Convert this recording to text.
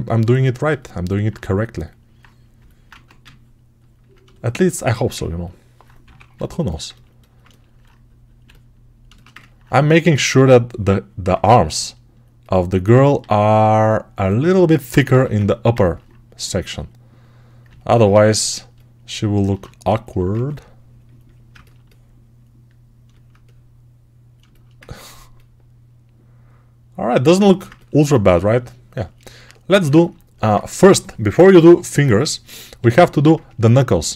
I'm doing it right. I'm doing it correctly. At least I hope so, you know. But who knows? I'm making sure that the arms of the girl are a little bit thicker in the upper section. Otherwise, she will look awkward. Alright, doesn't look ultra bad, right? Yeah. Let's do, first, before you do fingers, we have to do the knuckles.